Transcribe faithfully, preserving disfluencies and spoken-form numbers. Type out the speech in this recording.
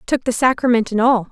took the sacrament and all.